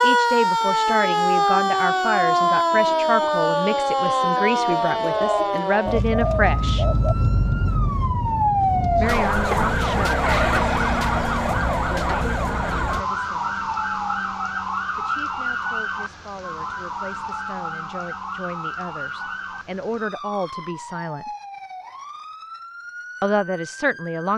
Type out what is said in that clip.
Each day before starting, we have gone to our fires and got fresh charcoal and mixed it with some grease we brought with us and rubbed it in afresh. Mary Armstrong shuddered. The chief now told his follower to replace the stone and join the others, and ordered all to be silent. Although that is certainly a long